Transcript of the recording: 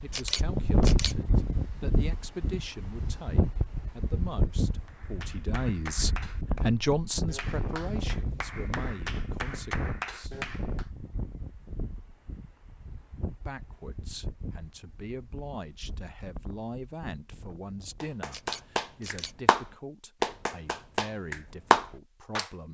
It was calculated that the expedition would take, at the most, 40 days, and Johnson's preparations were made in consequence. Backwards, and to be obliged to have live ant for one's dinner is a very difficult problem.